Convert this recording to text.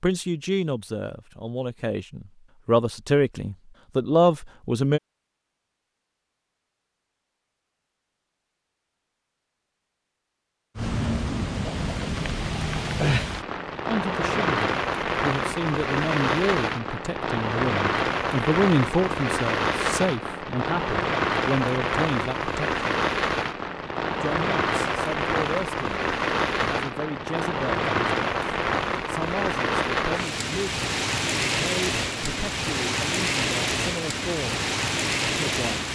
Prince Eugene observed on one occasion, rather satirically, that love was a it seemed that the men gloried in protecting the women, and the women thought themselves safe and happy when they obtained that protection. John Knox said of Lord Erskine, he has a very Jezebel to his wife. Some Muslims were permitted to live, paid perpetually and into a similar form.